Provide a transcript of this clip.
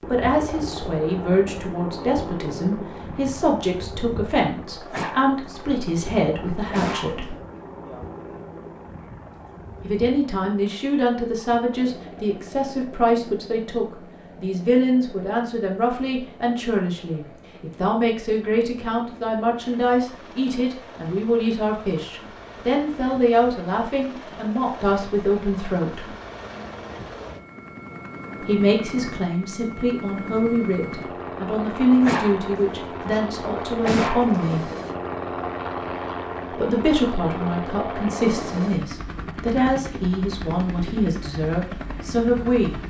But as his sway verged towards despotism, his subjects took offence, and split his head with the hatchet. If at any time they shewed unto the savages the excessive price which they took, these villains would answer them roughly and churlishly, If thou make so great account of thy merchandise, eat it, and we will eat our fish. Then fell they out a-laughing, and mocked us with open throat. He makes his claim simply on Holy Writ, and on the feeling of duty which thence ought to weigh upon me. But the bitter part of my cup consists in this, that as he has won what he has deserved, so have we.